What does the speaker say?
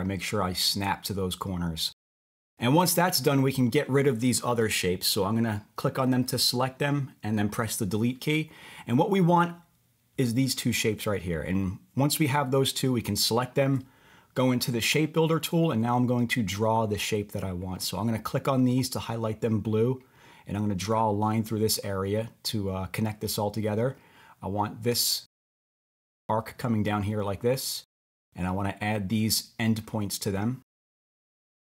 Make sure I snap to those corners. And once that's done, we can get rid of these other shapes. So I'm gonna click on them to select them and then press the delete key. And what we want is these two shapes right here. And once we have those two, we can select them, go into the shape builder tool, and now I'm going to draw the shape that I want. So I'm gonna click on these to highlight them blue, and I'm gonna draw a line through this area to connect this all together. I want this arc coming down here like this, and I wanna add these endpoints to them.